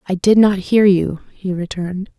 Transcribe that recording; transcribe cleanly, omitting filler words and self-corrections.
I did not hear you, he returned.